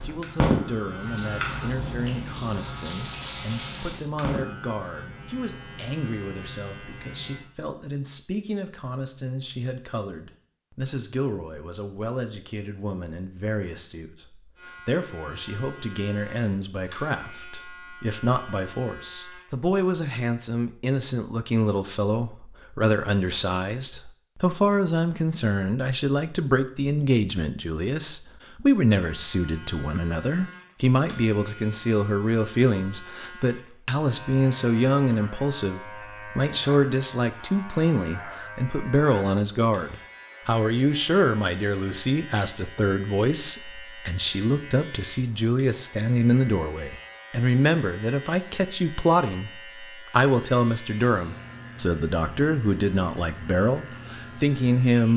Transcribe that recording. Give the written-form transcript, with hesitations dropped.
She will tell Durham and that interfering Coniston and put them on their guard. She was angry with herself because she felt that in speaking of Coniston she had colored. Mrs. Gilroy was a well-educated woman and very astute. Therefore she hoped to gain her ends by craft, if not by force. The boy was a handsome, innocent-looking little fellow, rather undersized. "So far as I'm concerned, I should like to break the engagement, Julius. We were never suited to one another." He might be able to conceal her real feelings, but Alice, being so young and impulsive, might show her dislike too plainly and put Beryl on his guard. "How are you sure, my dear Lucy?" asked a third voice, and she looked up to see Julius standing in the doorway. "And remember that if I catch you plotting, I will tell Mr. Durham," said the doctor, who did not like Beryl, thinking him